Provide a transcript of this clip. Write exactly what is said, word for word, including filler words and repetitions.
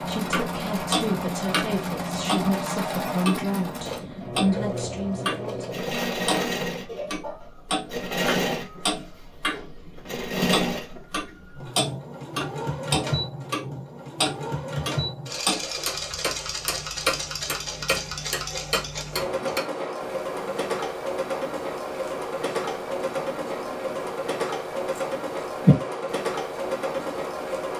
She took care too that her favourites should not suffer from drought and led streams of water.